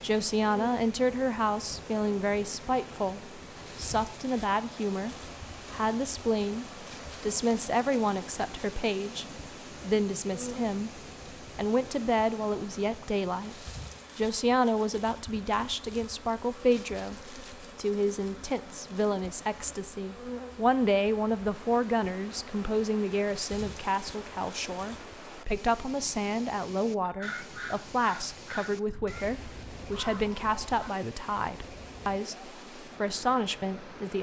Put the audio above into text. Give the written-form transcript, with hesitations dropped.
Josiana entered her house feeling very spiteful, supped in a bad humor, had the spleen, dismissed everyone except her page, then dismissed him, and went to bed while it was yet daylight. Josiana was about to be dashed against Barkilphedro, to his intense villainous ecstasy. One day one of the 4 gunners composing the garrison of Castle Calshor picked up on the sand at low water a flask covered with wicker, which had been cast up by the tide. For astonishment is the